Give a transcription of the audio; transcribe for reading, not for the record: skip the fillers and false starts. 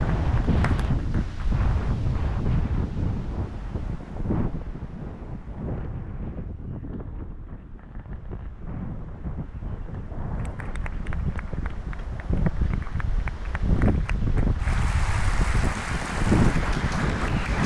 (no speech)